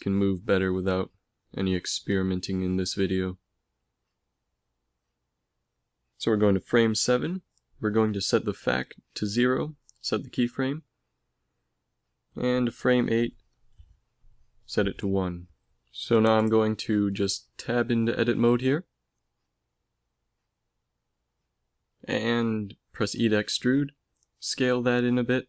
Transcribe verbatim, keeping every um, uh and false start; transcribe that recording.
can move better without any experimenting in this video. So we're going to frame seven. We're going to set the F A C to zero, set the keyframe, and frame eight, set it to one. So now I'm going to just tab into edit mode here, and press E to extrude, scale that in a bit,